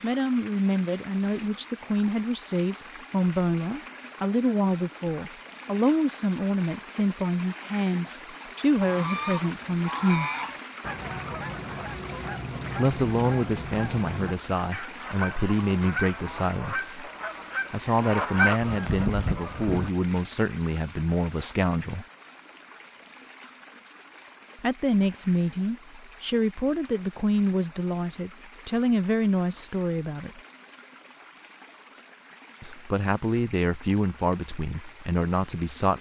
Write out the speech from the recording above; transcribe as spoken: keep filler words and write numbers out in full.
Madame remembered a note which the Queen had received from Beaumont a little while before, along with some ornaments sent by his hands to her as a present from the King. Left alone with this phantom, I heard a sigh, and my pity made me break the silence. I saw that if the man had been less of a fool, he would most certainly have been more of a scoundrel. At their next meeting, she reported that the Queen was delighted, telling a very nice story about it. But happily they are few and far between, and are not to be sought